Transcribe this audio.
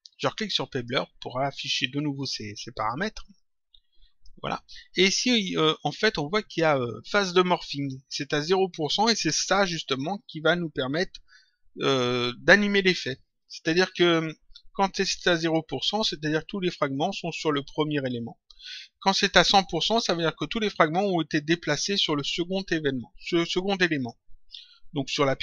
Je reclique sur Pabbler pour afficher de nouveau ces paramètres. Voilà. Et ici, en fait, on voit qu'il y a phase de morphing. C'est à 0% et c'est ça, justement, qui va nous permettre d'animer l'effet. C'est-à-dire que quand c'est à 0%, c'est-à-dire que tous les fragments sont sur le premier élément. Quand c'est à 100%, ça veut dire que tous les fragments ont été déplacés sur le second élément. Donc sur la